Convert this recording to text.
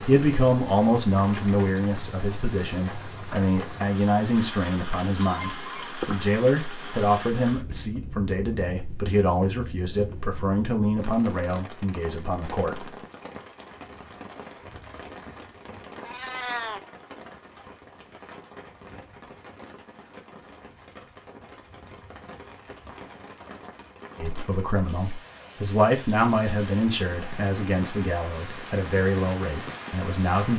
He had become almost numb from the weariness of his position and the agonizing strain upon his mind. The jailer had offered him a seat from day to day, but he had always refused it, preferring to lean upon the rail and gaze upon the court. Of a criminal. His life now might have been insured, as against the gallows, at a very low rate, and it was now